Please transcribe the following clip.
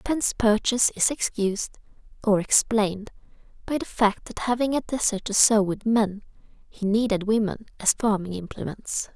Pen's purchase is excused, or explained, by the fact that having a desert to sow with men, he needed women as farming implements.